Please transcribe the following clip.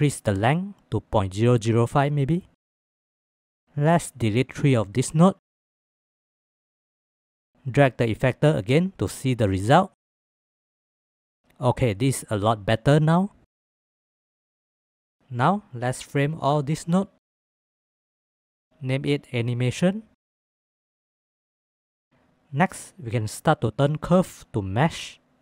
increase the length to 0.005 maybe. Let's delete 3 of this node. Drag the effector again to see the result. Okay, this is a lot better now. Now let's frame all this node. Name it animation. Next, we can start to turn curve to mesh.